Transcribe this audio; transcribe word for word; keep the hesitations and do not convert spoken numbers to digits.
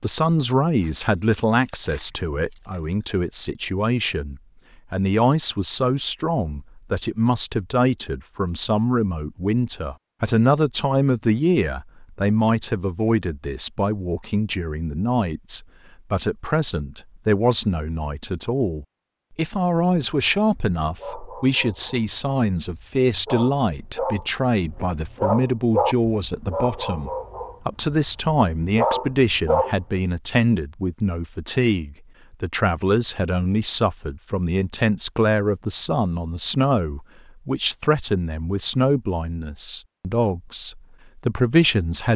The sun's rays had little access to it owing to its situation, and the ice was so strong that it must have dated from some remote winter. At another time of the year they might have avoided this by walking during the night, but at present there was no night at all. If our eyes were sharp enough, we should see signs of fierce delight betrayed by the formidable jaws at the bottom. Up to this time the expedition had been attended with no fatigue. The travellers had only suffered from the intense glare of the sun on the snow, which threatened them with snow blindness. Dogs. The provisions had